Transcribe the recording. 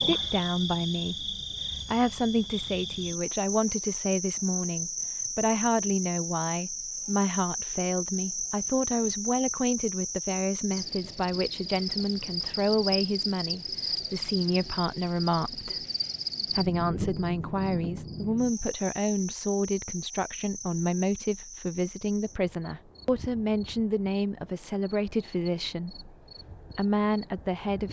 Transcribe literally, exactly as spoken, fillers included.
Sit down by me. I have something to say to you which I wanted to say this morning, but I hardly know why. My heart failed me. I thought I was well acquainted with the various methods by which a gentleman can throw away his money, the senior partner remarked. Having answered my inquiries, the woman put her own sordid construction on my motive for visiting the prisoner. The porter mentioned the name of a celebrated physician, a man at the head of